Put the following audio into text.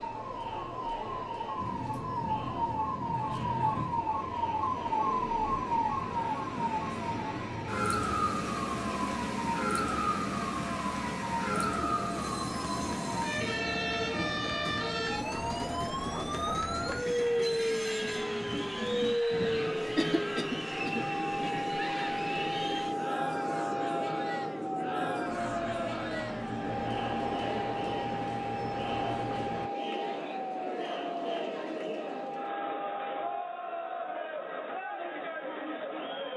(no speech)